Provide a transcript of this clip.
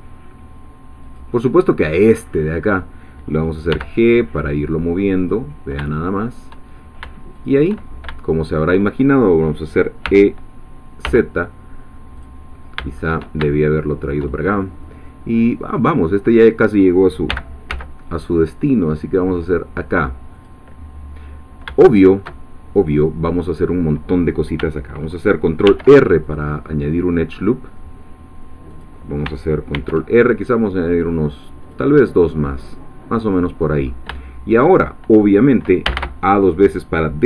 Por supuesto que a este de acá le vamos a hacer G para irlo moviendo, vean nada más. Y ahí, como se habrá imaginado, vamos a hacer EZ. Quizá debía haberlo traído para acá. Y vamos, este ya casi llegó a su destino, así que vamos a hacer acá. Obvio, vamos a hacer un montón de cositas acá. Vamos a hacer control R para añadir un edge loop. Vamos a hacer control R, quizá vamos a añadir unos, tal vez 2 más o menos por ahí. Y ahora, obviamente, A 2 veces para